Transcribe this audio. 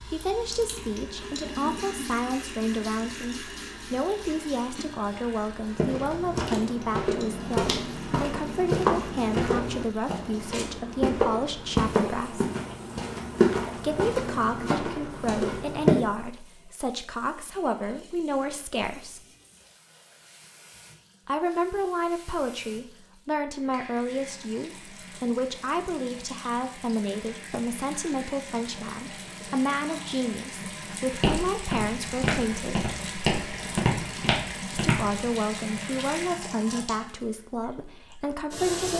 He finished his speech, and an awful silence reigned around him. No enthusiastic augur welcomed the well-loved Hendy back to his throne, and comforted him after the rough usage of the unpolished chapel brass. "Give me the cock that can crow in any yard. Such cocks, however, we know are scarce." I remember a line of poetry, learned in my earliest youth, and which I believe to have emanated from a sentimental Frenchman, a man of genius, with whom my parents were acquainted. Mr. Augur welcomed the well-loved Hendy back to his club, and comforted